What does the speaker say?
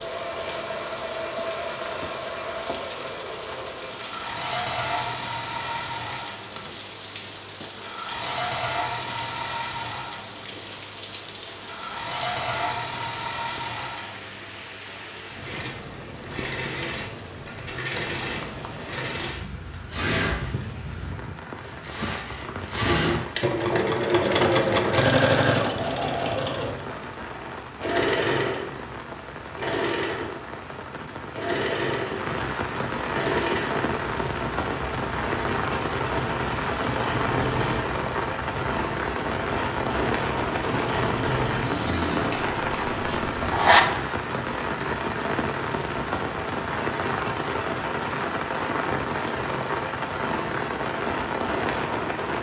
(no speech)